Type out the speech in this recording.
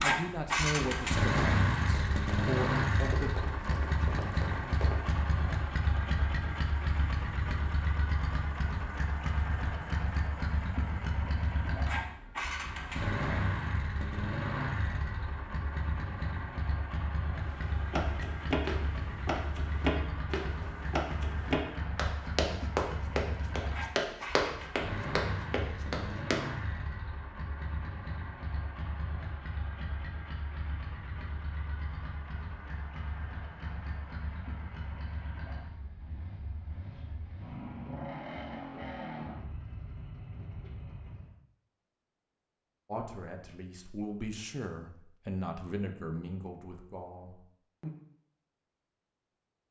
I do not know what the circumstances of the water at least will be sure, and not vinegar mingled with gall.